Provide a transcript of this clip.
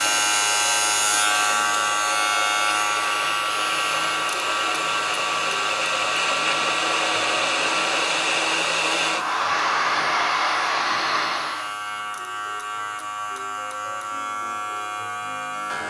(no speech)